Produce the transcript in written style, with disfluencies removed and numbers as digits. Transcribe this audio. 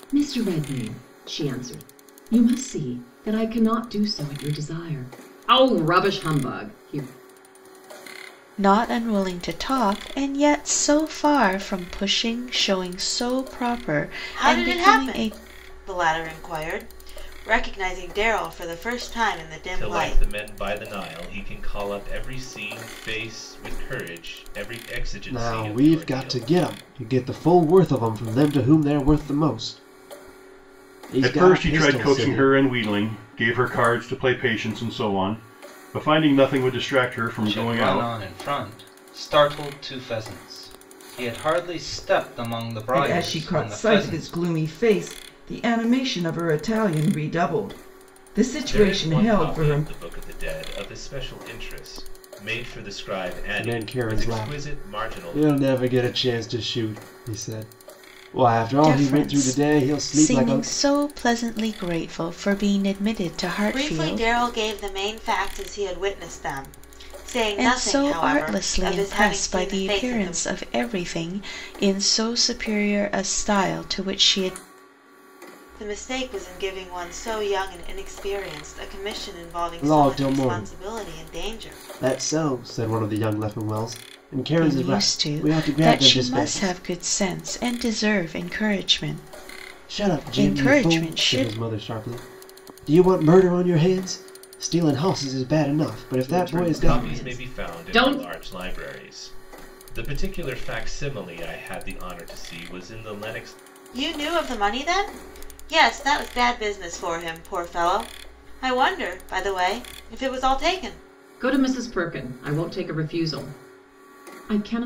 Mr. Redmoon, she answered, you must see that I cannot do so at your desire. Oh, rubbish humbug! Here. Not unwilling to talk, and yet so far from pushing, showing so proper, How did it happen? The latter inquired, recognizing Daryl for the first time in the dim light. Like the men by the Nile, he can call up every scene, face with courage, every exigency. Now we've got to get them, to get the full worth of them from them to whom they're worth the most. At first he tried coaxing her and wheedling, gave her cards to play patience and so on, but finding nothing would distract her from going out. on in front, startled 2 pheasants. He had hardly stepped among the briars, and as she caught sight of his gloomy face, the animation of her Italian redoubled. The situation held for him. The Book of the Dead of especial interest, made for the scribe and then Karen's exquisite marginal. He'll never get a chance to shoot, he said. Why, after all he went through today, he'll sleep like a... Seeming so pleasantly grateful for being admitted to Hartfield. Briefly, Daryl gave the main facts as he had witnessed them, saying and nothing, so however, artlessly impressed by the appearance of everything in so superior a style to which she had... The mistake was in giving one so young and inexperienced a commission involving so much responsibility and danger. That's so, said one of the young Leffenwells. And Karen's used to, that she must have good sense and deserve encouragement. Shut up, Jim, encouragement said his mother sharply. Do you want murder on your hands? Stealing houses is bad enough, but if that boy has got... Copies may be found in the large libraries. The particular facsimile I had the honor to see was in the Lennox... You knew of the money then? Yes, that was bad business for him, poor fellow. I wonder, by the way, if it was all taken. Go to Mrs. Perkin. I won't take a refusal. I cannot